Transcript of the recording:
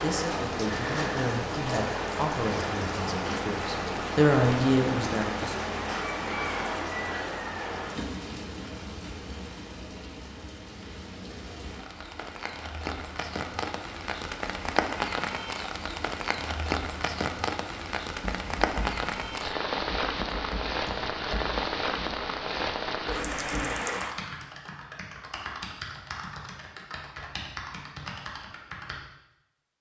This affected how he had operated in such trips. Their idea was that